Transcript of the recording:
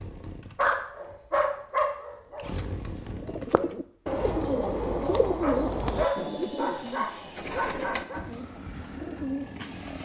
(no speech)